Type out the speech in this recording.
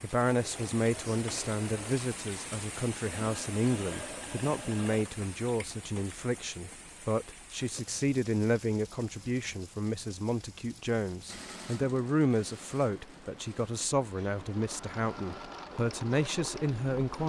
The Baroness was made to understand that visitors at a country house in England could not be made to endure such an infliction, but she succeeded in levying a contribution from Mrs. Montacute Jones, and there were rumours afloat that she got a sovereign out of Mr. Houghton. Pertinacious in her inquiries,